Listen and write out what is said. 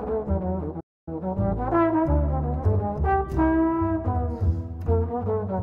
(no speech)